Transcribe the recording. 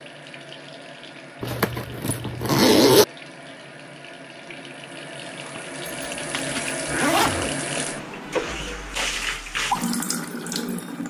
(no speech)